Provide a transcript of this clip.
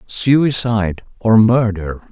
suicide or murder.